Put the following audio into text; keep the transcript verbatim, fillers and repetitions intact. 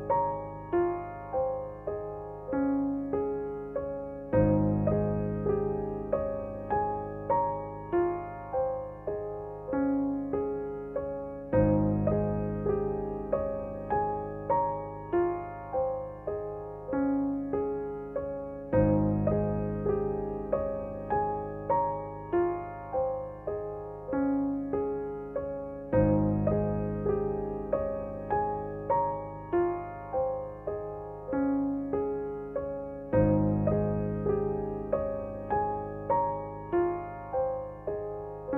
(no speech)